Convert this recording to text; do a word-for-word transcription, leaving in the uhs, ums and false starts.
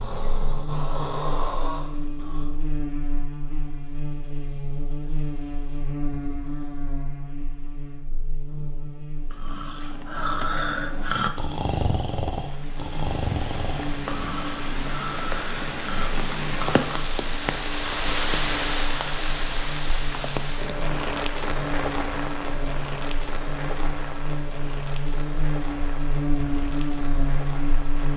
(no speech)